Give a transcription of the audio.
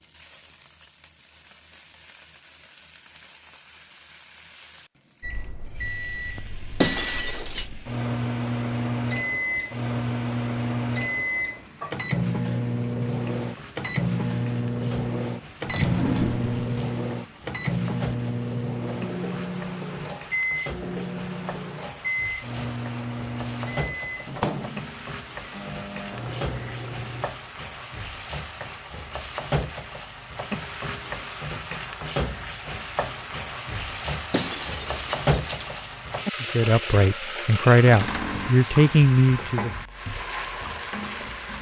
Sit upright and cried out, "You're taking me to the..."